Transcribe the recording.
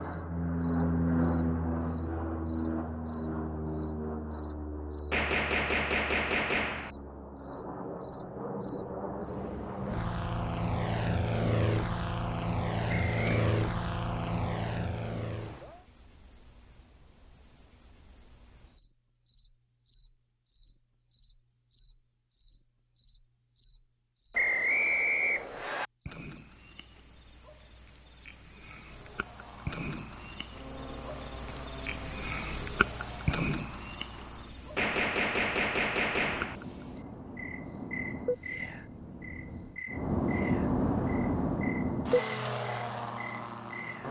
(no speech)